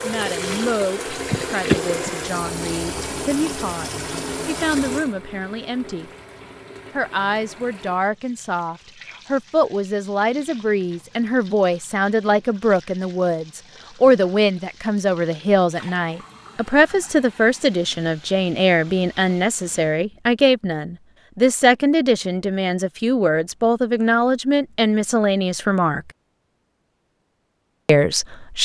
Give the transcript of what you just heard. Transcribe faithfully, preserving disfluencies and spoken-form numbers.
Not a mope, cried the voice of John Reed. Then he paused. He found the room apparently empty. Her eyes were dark and soft. Her foot was as light as a breeze, and her voice sounded like a brook in the woods, or the wind that comes over the hills at night. A preface to the first edition of Jane Eyre being unnecessary, I gave none. This second edition demands a few words both of acknowledgement and miscellaneous remark.